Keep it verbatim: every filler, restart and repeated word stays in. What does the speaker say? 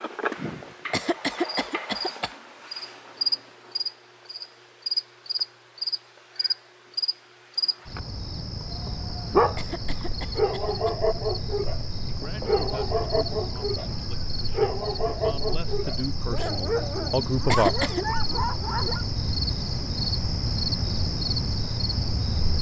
He gradually got his group of monks inflicted the shame, but found less to do personally. All group of our